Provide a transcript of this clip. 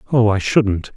Oh, I shouldn't.